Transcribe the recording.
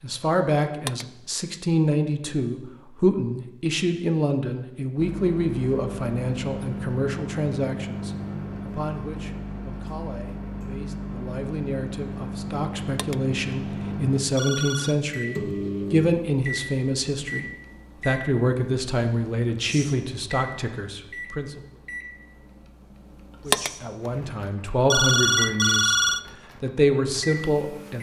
As far back as 1692, Houghton issued in London a weekly review of financial and commercial transactions, upon which Macaulay based the lively narrative of stock speculation in the 17th century, given in his famous history. Factory work at this time related chiefly to stock tickers, principally, which at one time 1,200 were in use, that they were simple and